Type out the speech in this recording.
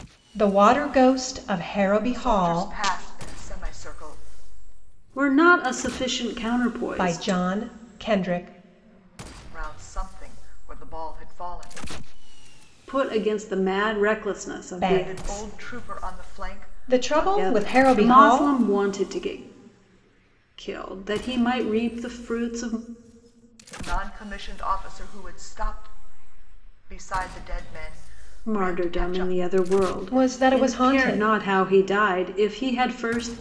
The Water Ghost of Harrowby Hall. We're not a sufficient counterpoise. By John Kendrick. Around something where the ball had fallen. Put against the mad recklessness of David's old trooper on the flank. The trouble with Harrowby Hall. The Moslem wanted to get killed, that he might reap the fruits of non-commissioned officer who had stopped beside the dead men. Martyrdom in the other world. Was that it was haunted. Not how he died. If he had first